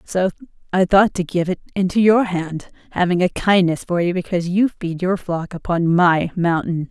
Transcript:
So I thought to give it into your hand, having a kindness for you because you feed your flock upon my mountain.